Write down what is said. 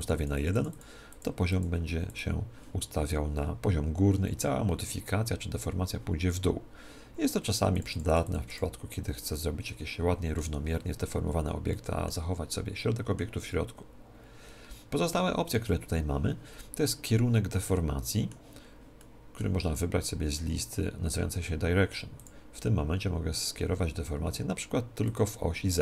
ustawię na 1, to poziom będzie się ustawiał na poziom górny i cała modyfikacja czy deformacja pójdzie w dół. Jest to czasami przydatne w przypadku, kiedy chcę zrobić jakieś ładnie, równomiernie zdeformowane obiekty, a zachować sobie środek obiektu w środku. Pozostałe opcje, które tutaj mamy, to jest kierunek deformacji, który można wybrać sobie z listy nazywającej się Direction. W tym momencie mogę skierować deformację na przykład tylko w osi Z.